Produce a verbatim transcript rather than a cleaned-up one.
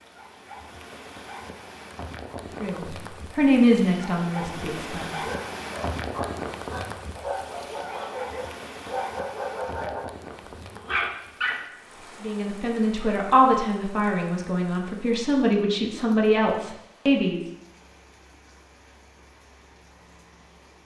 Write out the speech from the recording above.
Great. Her name is next on the list, please. Being in the feminine Twitter all the time the firing was going on for fear somebody would shoot somebody else. Babies.